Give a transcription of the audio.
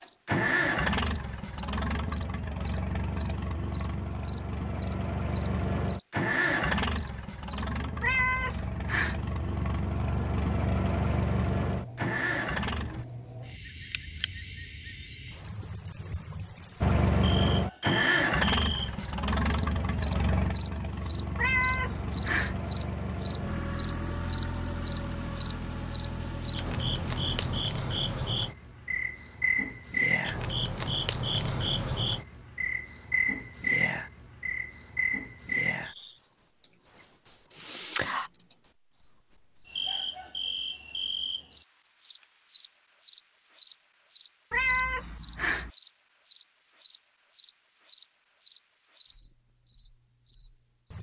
(no speech)